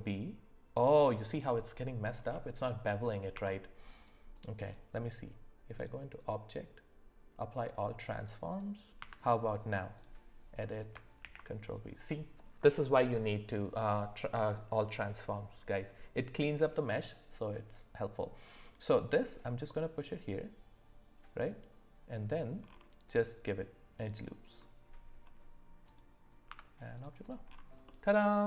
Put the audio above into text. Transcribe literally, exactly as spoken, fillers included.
B. Oh, you see how it's getting messed up? It's not beveling it right. Okay, let me see. If I go into object, apply all transforms. How about now? Edit, control V. See, this is why you need to uh, tr uh, all transforms, guys. It cleans up the mesh, so it's helpful. So this, I'm just going to push it here, right? And then just give it edge loops. And object now. Ta-da!